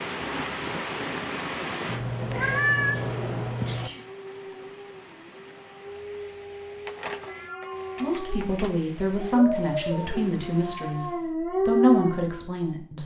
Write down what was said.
Most people believe there was some connection between the two mysteries, though no one could explain it.